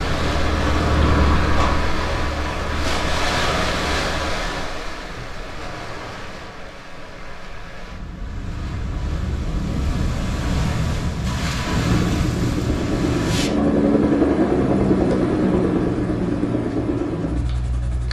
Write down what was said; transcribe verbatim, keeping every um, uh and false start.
(no speech)